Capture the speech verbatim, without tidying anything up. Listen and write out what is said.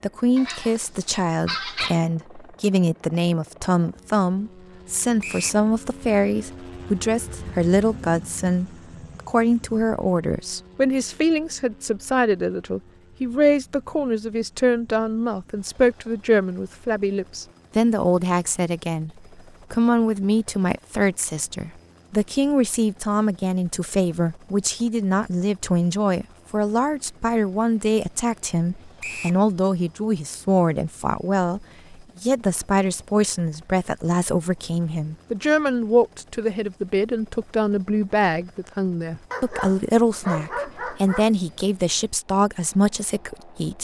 The queen kissed the child and, giving it the name of Tum Thumb, sent for some of the fairies who dressed her little godson according to her orders. When his feelings had subsided a little, he raised the corners of his turned-down mouth and spoke to the German with flabby lips. Then the old hag said again, "Come on with me to my third sister." The king received Tom again into favor, which he did not live to enjoy, for a large spider one day attacked him, and although he drew his sword and fought well, yet the spider's poisonous breath at last overcame him. The German walked to the head of the bed and took down a blue bag that hung there. He took a little snack, and then he gave the ship's dog as much as it could eat.